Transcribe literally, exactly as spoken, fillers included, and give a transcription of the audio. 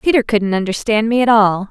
Peter couldn't understand me at all.